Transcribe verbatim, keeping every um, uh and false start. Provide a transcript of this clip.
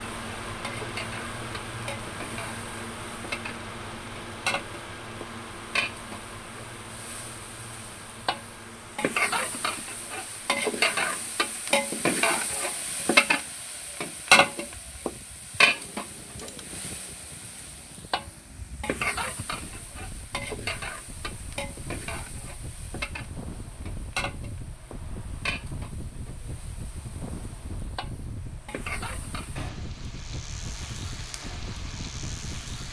(no speech)